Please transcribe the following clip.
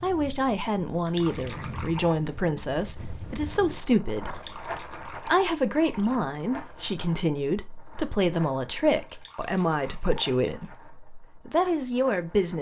I wish I hadn't one either, rejoined the princess. It is so stupid. I have a great mind, she continued, to play them all a trick. Am I to put you in? That is your business.